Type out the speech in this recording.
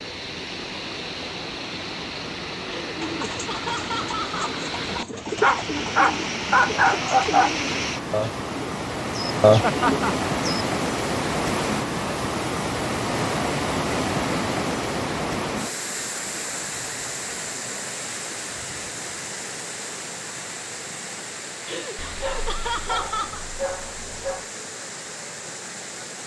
(no speech)